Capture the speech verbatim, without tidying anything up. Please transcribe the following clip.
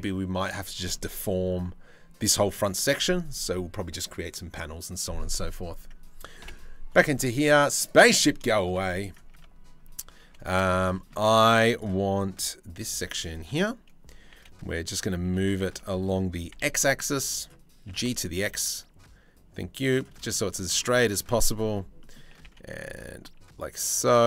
maybe we might have to just deform this whole front section. So we'll probably just create some panels and so on and so forth. Back into here, spaceship, go away. Um, I want this section here. We're just going to move it along the x-axis, G to the X. Thank you. Just so it's as straight as possible. And like so.